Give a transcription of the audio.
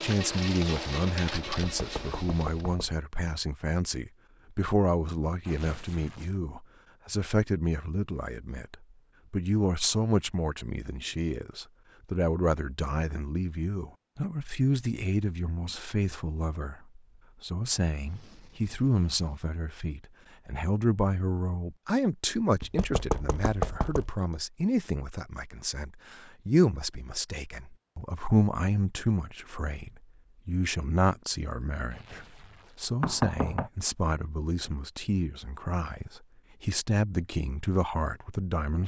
chance meeting with an unhappy princess for whom I once had a passing fancy, before I was lucky enough to meet you, has affected me a little, I admit. But you are so much more to me than she is, that I would rather die than leave you, not refuse the aid of your most faithful lover." So saying, he threw himself at her feet, and held her by her robe. "I am too much interested in the matter for her to promise anything without my consent. You must be mistaken." "Of whom I am too much afraid. You shall not see our marriage." So saying, in spite of Bellisimo's tears and cries, he stabbed the king to the heart with a diamond